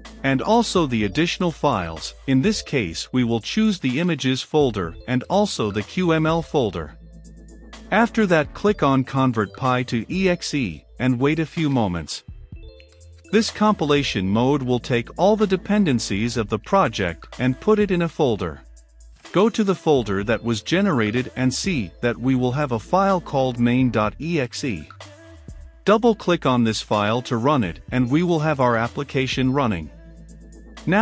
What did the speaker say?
and also the additional files. In this case we will choose the images folder and also the QML folder. After that, click on Convert Pi to exe, and wait a few moments. This compilation mode will take all the dependencies of the project and put it in a folder. Go to the folder that was generated and see that we will have a file called main.exe. Double-click on this file to run it and we will have our application running.